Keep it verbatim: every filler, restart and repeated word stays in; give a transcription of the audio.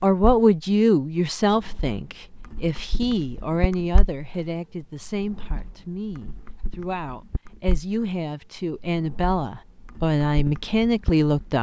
Or what would you yourself think if he or any other had acted the same part to me throughout as you have to Annabella?" But I mechanically looked up.